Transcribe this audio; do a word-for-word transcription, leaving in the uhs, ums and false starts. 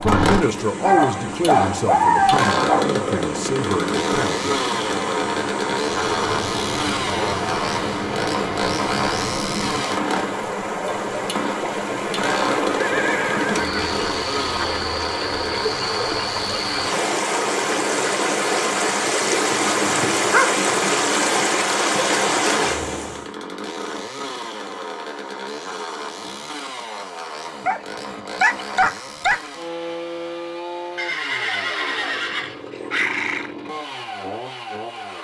Prime Minister always declared himself for the planet advocating silver and power.